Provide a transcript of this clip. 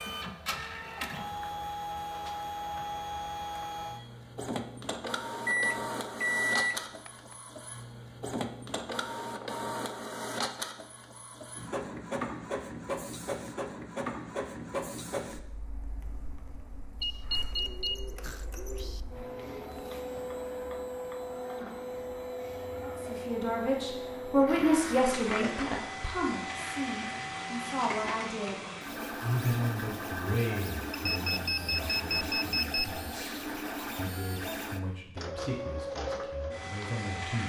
Were witnessed yesterday at a public scene and saw what I did. You remember brave how much the obsequious was killed.